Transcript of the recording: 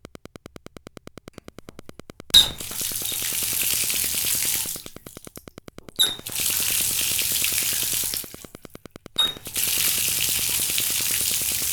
(no speech)